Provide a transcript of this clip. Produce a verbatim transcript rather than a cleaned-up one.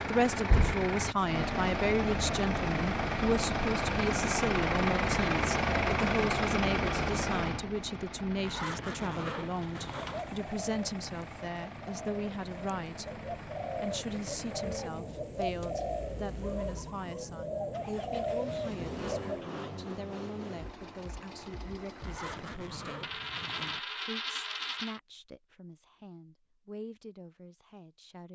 The rest of the floor was hired by a very rich gentleman who was supposed to be a Sicilian or Maltese, but the host was unable to decide to which of the two nations the traveller belonged. Would he present himself there as though he had a right, and should he seat himself, veiled, at that luminous fireside? They've been all hired this fortnight, and there are none left but those absolutely requisite for hosting. Freaks snatched it from his hand, waved it over his head, shouted